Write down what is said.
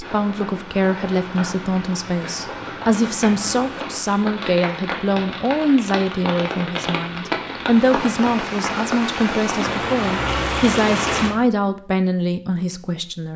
pound look of care had left Mr. Thornton's face, as if some soft summer gale had blown all anxiety away from his mind, and though his mouth was as much compressed as before, his eyes smiled out benignly on his questioner.